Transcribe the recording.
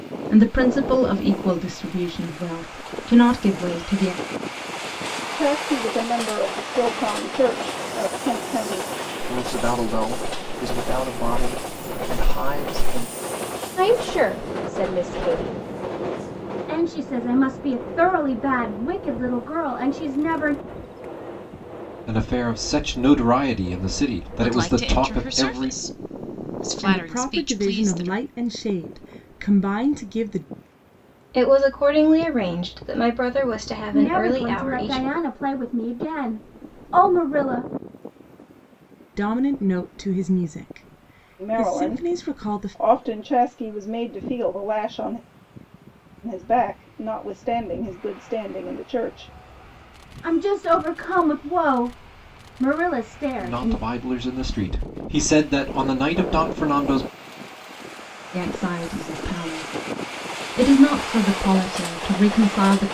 and the principle of equal distribution of wealth cannot give way to the... Percy was a member of the Philpon Church of Kent County. Lives without a loan, is without a body, and hides and... "Are you sure?" said Miss Katie. "And she says I must be a thoroughly bad, wicked little girl, and she's never..." An affair of such notoriety in the city that it was the talk of every... This flattering the proper division of light and shade combined to give the... It was accordingly arranged that my brother was to have an early hour each... Never going to let Diana play with me again. Oh, Marilla! Dominant note to his music. Maryland, the symphonies recalled the... Often Chaskey was made to feel the lash on his back, notwithstanding his good standing in the church. "I'm just overcome with woe." Marilla stared. Not the Biblers in the street. He said that on the night of Don Fernando's... The anxieties of power. It is not for the polity to reconcile the